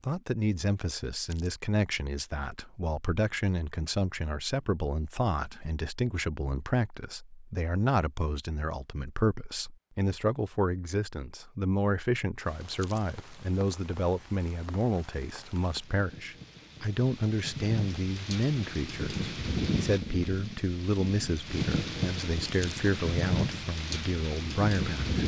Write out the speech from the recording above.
thought that needs emphasis in this connection is that, while production and consumption are separable in thought and distinguishable in practice, they are not opposed in their ultimate purpose. In the struggle for existence, the more efficient tribes survive, and those that develop many abnormal tastes must perish. "I don't understand these men creatures," said Peter to little Mrs. Peter as they stared fearfully out from the dear old briar patch.